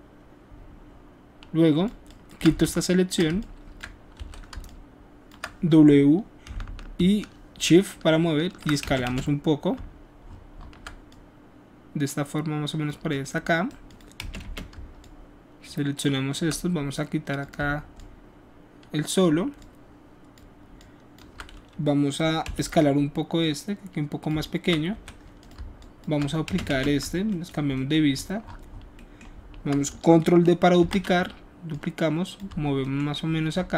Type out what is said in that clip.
Luego quito esta selección, W y Shift para mover y escalamos un poco. De esta forma más o menos por ahí hasta acá. Seleccionamos estos, vamos a quitar acá el solo. Vamos a escalar un poco este, que es un poco más pequeño. Vamos a duplicar este, nos cambiamos de vista. Vamos Control D para duplicar, duplicamos, movemos más o menos acá.